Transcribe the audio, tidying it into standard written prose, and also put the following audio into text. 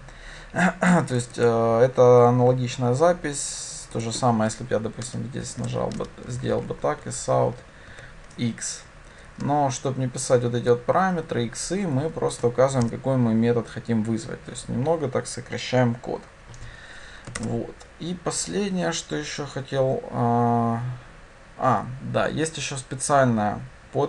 То есть это аналогичная запись. То же самое, если бы я, допустим, здесь нажал бы, сделал бы так, и out x. Но чтобы не писать вот эти вот параметры x, мы просто указываем, какой мы метод хотим вызвать. То есть немного так сокращаем код. Вот. И последнее, что еще хотел... да, есть еще специальная